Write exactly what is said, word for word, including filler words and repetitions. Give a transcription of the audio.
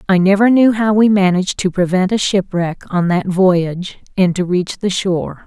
I never knew how we managed to prevent a shipwreck on that voyage and to reach the shore.